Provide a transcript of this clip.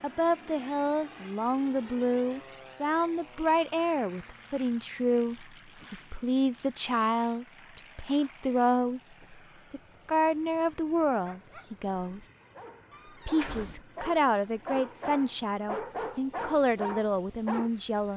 Above the hills, along the blue, round the bright air with footing true, to please the child, to paint the rose, the gardener of the world he goes. Pieces cut out of the great sun shadow, and colored a little with the moon's yellow.